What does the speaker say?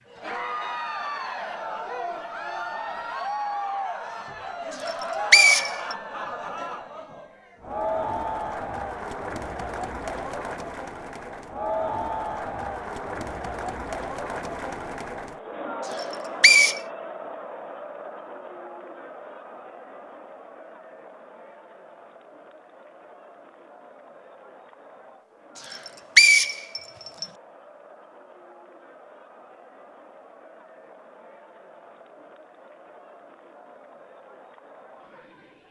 (no speech)